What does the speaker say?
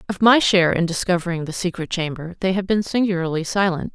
Of my share in discovering the secret chamber, they have been singularly silent.